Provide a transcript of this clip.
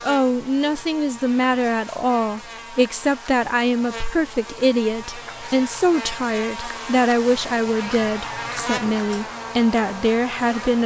"Oh, nothing is the matter at all, except that I am a perfect idiot, and so tired that I wish I were dead," said Milly, and that there had been